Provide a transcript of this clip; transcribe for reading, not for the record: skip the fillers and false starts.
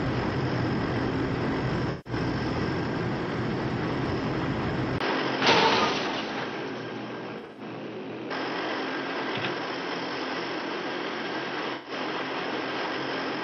(no speech)